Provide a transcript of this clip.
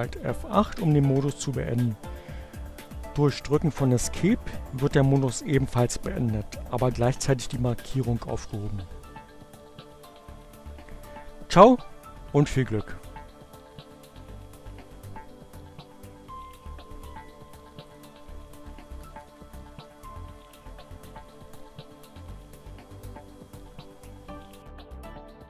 F8, um den Modus zu beenden. Durch Drücken von Escape wird der Modus ebenfalls beendet, aber gleichzeitig die Markierung aufgehoben. Ciao und viel Glück!